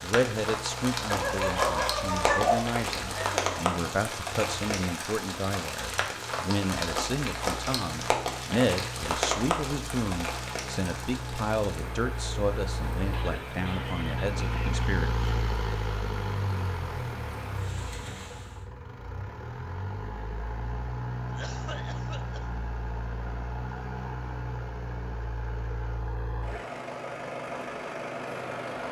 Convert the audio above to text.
Red-headed sweet milk changed overnight, and we were about to cut some of the important guy wire, when, at a signal from Tom, Ned, with a sweep of his broom, sent a big pile of the dirt, sawdust, and lamplight down upon the heads of the conspirators.